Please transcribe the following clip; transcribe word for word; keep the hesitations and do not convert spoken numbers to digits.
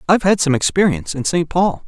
I've had some experience in Saint Paul.